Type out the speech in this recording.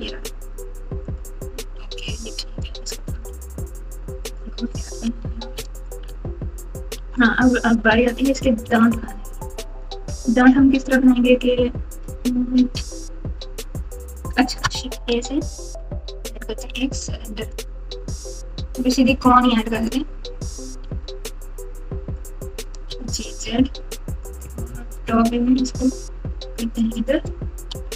Okay ये ठीक है इसका। हाँ अब बारी आती है इसके दांत खाने। दांत हम किस तरह बनाएंगे कि अच्छा ए से करते हैं एक्स अंदर सीधी कौन ही ऐड कर देते हैं जी जेड टॉप में इसको करते हैं इधर